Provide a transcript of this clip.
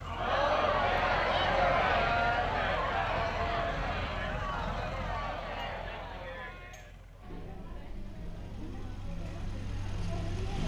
(no speech)